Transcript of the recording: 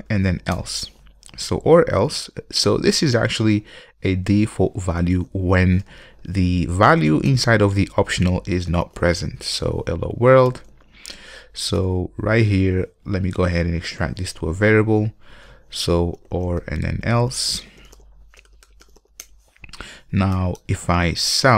and then else. So or else, so this is actually a default value when the value inside of the optional is not present. So hello world. So right here, let me go ahead and extract this to a variable. So or and then else. Now if I sound